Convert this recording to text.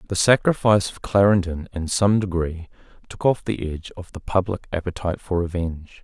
The sacrifice of Clarendon, in some degree, took off the edge of the public appetite for revenge.